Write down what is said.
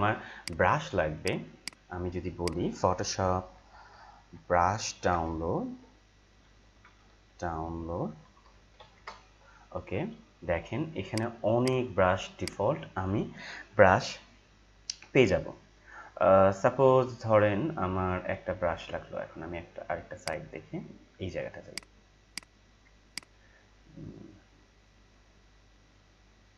আমার ব্রাশ লাগবে আমি যদি বলি ফটোশপ ব্রাশ ডাউনলোড ওকে দেখেন এখানে অনেক ব্রাশ ডিফল্ট আমি ব্রাশ পেয়ে যাব সাপোজ ধরেন আমার একটা ব্রাশ লাগলো এখন আমি আরেকটা সাইড দেখে এই জায়গাটা যাই